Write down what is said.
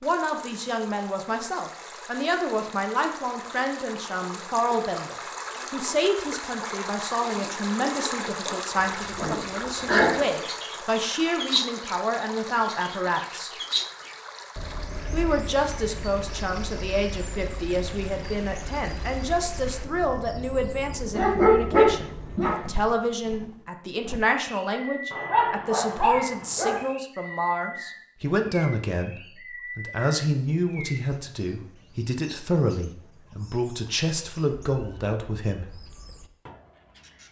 One of these young men was myself, and the other was my lifelong friend and chum, Carl Bender, who saved his country by solving a tremendously difficult scientific problem in a simple way, by sheer reasoning power and without apparatus. We were just as close chums at the age of 50 as we had been at 10, and just as thrilled at new advances in communication, at television, at the international language, at the supposed signals from Mars. He went down again, and as he knew what he had to do, he did it thoroughly and brought a chest full of gold out with him.